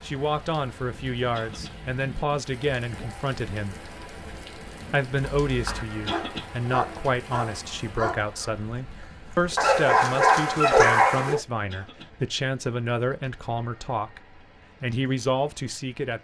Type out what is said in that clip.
She walked on for a few yards, and then paused again and confronted him. "I've been odious to you, and not quite honest," she broke out suddenly. "First step must be to obtain from Miss Viner the chance of another and calmer talk," and he resolved to seek it at